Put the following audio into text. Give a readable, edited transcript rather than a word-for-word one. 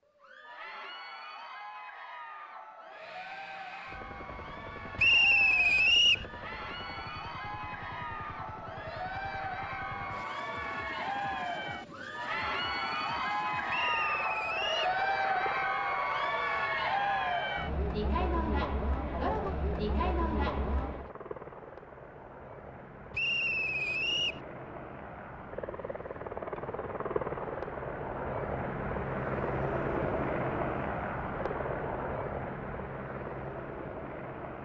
(no speech)